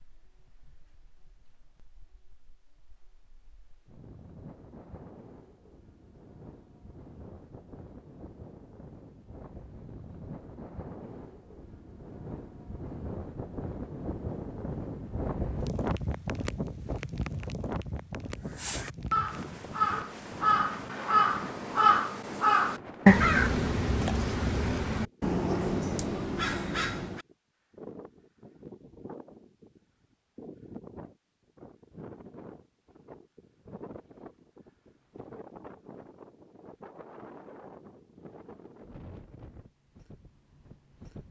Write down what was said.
(no speech)